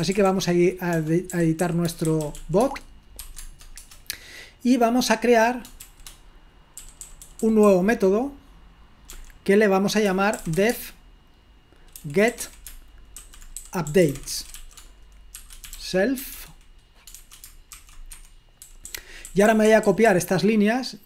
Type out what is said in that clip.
Así que vamos a editar nuestro bot y vamos a crear un nuevo método que le vamos a llamar def-get-updates self. Y ahora me voy a copiar estas líneas